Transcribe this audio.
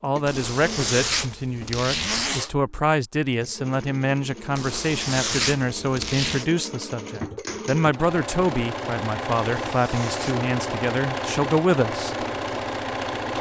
All that is requisite, continued Yorick, is to apprise Didius, and let him manage a conversation after dinner so as to introduce the subject. Then my brother Toby, cried my father, clapping his two hands together, shall go with us.